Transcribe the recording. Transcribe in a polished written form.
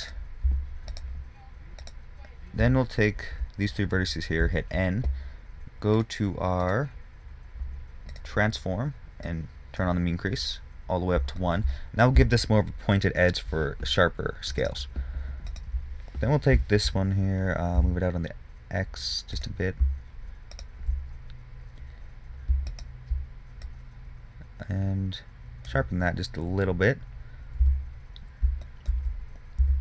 Then we'll take these 3 vertices here, hit N, go to our transform, and turn on the mean crease all the way up to 1. Now we'll give this more of a pointed edge for sharper scales. Then we'll take this one here, move it out on the X just a bit, and sharpen that just a little bit.